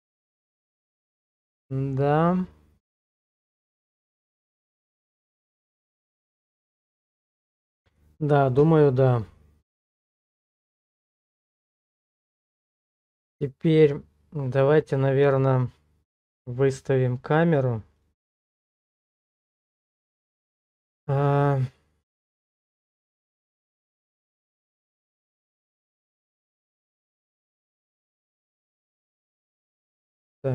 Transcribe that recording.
Да. Да, думаю, да. Теперь давайте, наверное, выставим камеру.